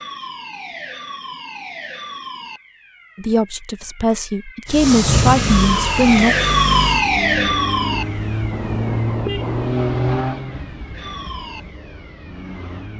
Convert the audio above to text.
The object of his pursuit became more striking and springing up.